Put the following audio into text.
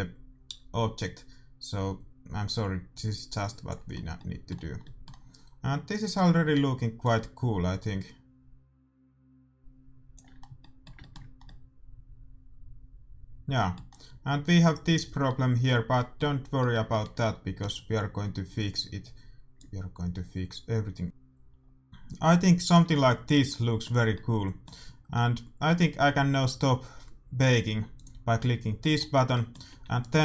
object. So I'm sorry, this is just what we need to do. And this is already looking quite cool, I think. Yeah, and we have this problem here, but don't worry about that because we are going to fix it. We are going to fix everything. I think something like this looks very cool. And I think I can now stop baking by clicking this button, and then